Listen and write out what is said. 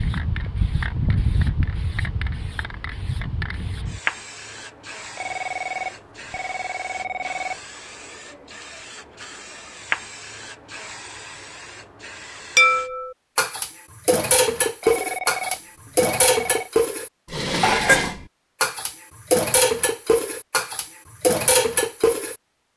(no speech)